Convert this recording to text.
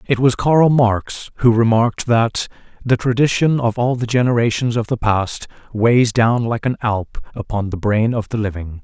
It was Karl Marx who remarked that the tradition of all the generations of the past weighs down like an Alp upon the brain of the living.